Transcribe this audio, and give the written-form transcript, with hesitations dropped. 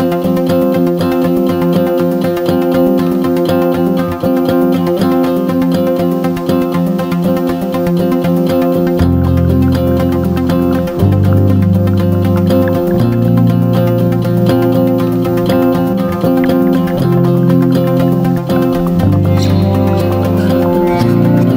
(no speech)